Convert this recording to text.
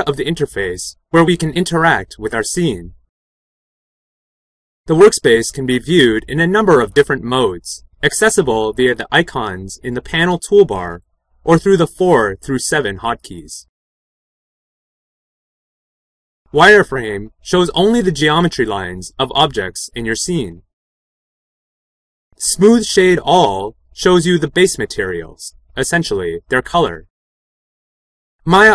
of the interface where we can interact with our scene. The workspace can be viewed in a number of different modes, accessible via the icons in the panel toolbar or through the 4 through 7 hotkeys. Wireframe shows only the geometry lines of objects in your scene. Smooth Shade All shows you the base materials, essentially their color. Maya